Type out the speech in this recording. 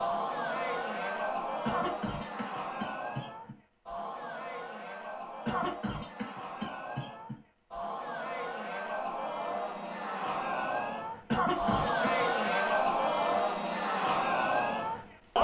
(no speech)